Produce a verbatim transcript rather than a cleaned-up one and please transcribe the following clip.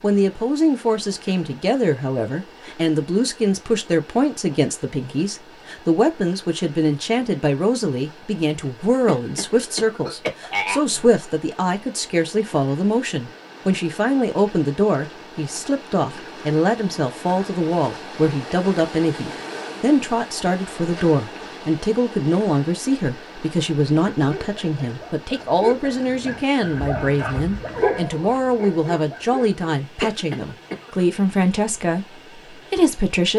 When the opposing forces came together, however, and the Blueskins pushed their points against the Pinkies, the weapons which had been enchanted by Rosalie began to whirl in swift circles, so swift that the eye could scarcely follow the motion. When she finally opened the door, he slipped off and let himself fall to the wall, where he doubled up in a heap. Then Trot started for the door, and Tiggle could no longer see her, because she was not now touching him. "But take all the prisoners you can, my brave men, and tomorrow we will have a jolly time patching them." Glee from Francesca. "It is Patricia